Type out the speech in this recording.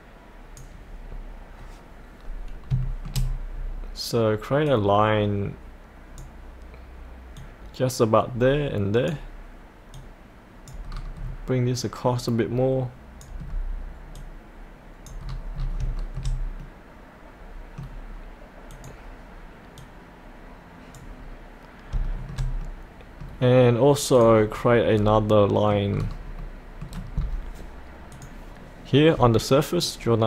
So create a line just about there and there. Bring this across a bit more. And also create another line here on the surface. Draw